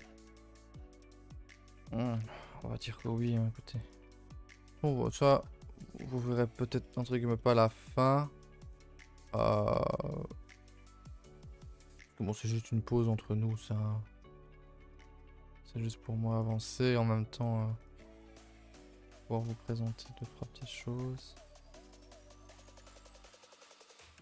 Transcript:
On va dire que oui, hein, écoutez. Bon, ça, vous verrez peut-être entre guillemets pas la fin. Bon, c'est juste une pause entre nous, ça. C'est juste pour moi avancer et en même temps pouvoir vous présenter 2-3 petites choses.